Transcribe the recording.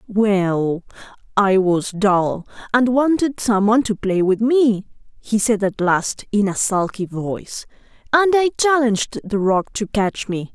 "Well, I was dull and wanted someone to play with me," he said at last in a sulky voice, "and I challenged the rock to catch me.